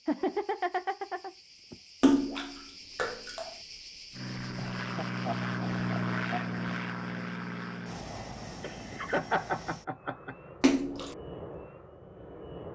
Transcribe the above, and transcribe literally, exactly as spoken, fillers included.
(no speech)